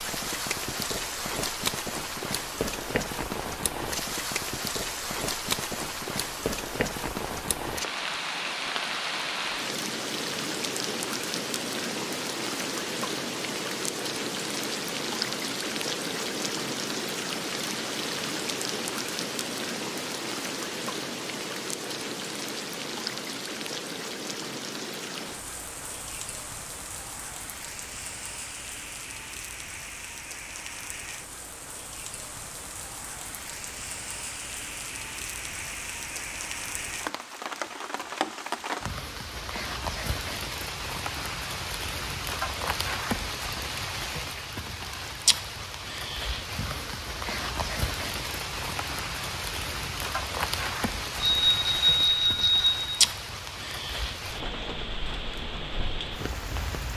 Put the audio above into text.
(no speech)